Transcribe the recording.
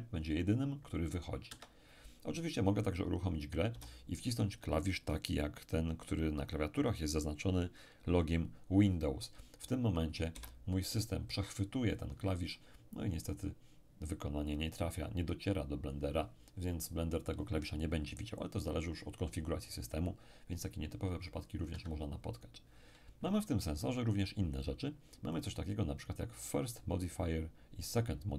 będzie jedynym, który wychodzi. Oczywiście mogę także uruchomić grę i wcisnąć klawisz taki jak ten, który na klawiaturach jest zaznaczony logiem Windows. W tym momencie mój system przechwytuje ten klawisz, no i niestety wykonanie nie trafia, nie dociera do Blendera, więc Blender tego klawisza nie będzie widział, ale to zależy już od konfiguracji systemu, więc takie nietypowe przypadki również można napotkać. Mamy w tym sensorze również inne rzeczy. Mamy coś takiego na przykład jak First Modifier i Second Modifier.